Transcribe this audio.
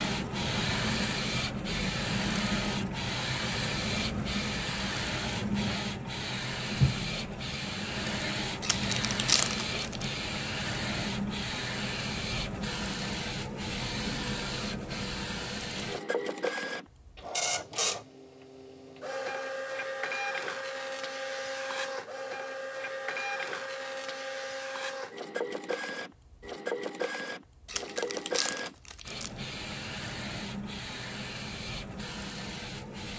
(no speech)